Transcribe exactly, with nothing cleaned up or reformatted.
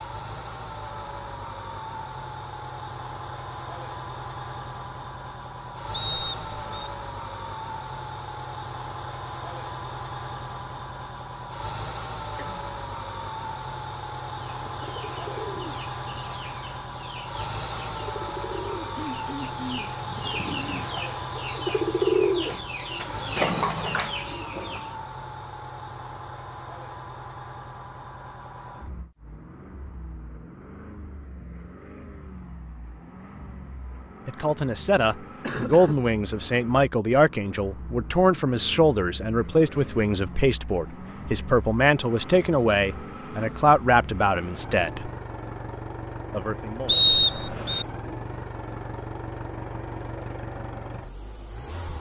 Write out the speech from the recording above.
At Caltanissetta, the golden wings of Saint Michael the Archangel were torn from his shoulders and replaced with wings of pasteboard. His purple mantle was taken away, and a clout wrapped about him instead. Of earthly mold.